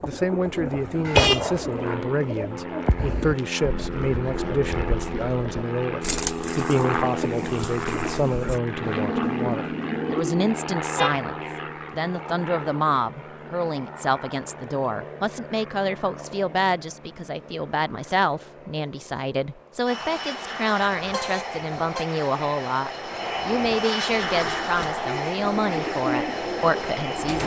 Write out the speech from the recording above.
The same winter the Athenians in Sicily and the Rhegians, with 30 ships, made an expedition against the islands in Aeolus, it being impossible to invade them in summer owing to the want of water. There was an instant silence. Then the thunder of the mob, hurling itself against the door. Mustn't make other folks feel bad just because I feel bad myself, Nan decided. So if Beckett's crowd aren't interested in bumping you a whole lot, you may be sure Ged's promised them real money for it. Orca had seized